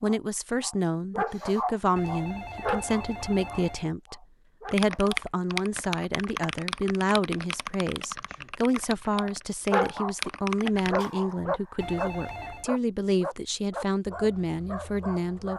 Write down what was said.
When it was first known that the Duke of Omnium had consented to make the attempt, they had both on one side and the other been loud in his praise, going so far as to say that he was the only man in England who could do the work. Dearly believed that she had found the good man in Ferdinand Lopez.